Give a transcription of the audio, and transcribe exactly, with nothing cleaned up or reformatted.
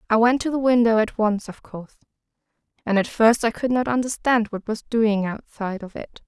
I went to the window at once, of course, and at first I could not understand what was doing outside of it.